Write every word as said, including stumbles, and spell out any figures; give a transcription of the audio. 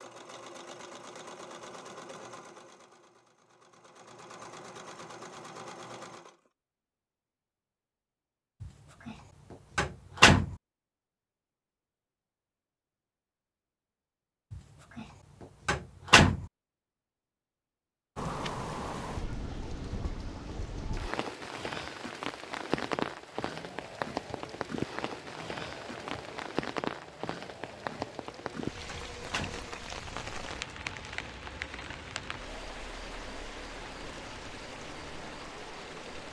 (no speech)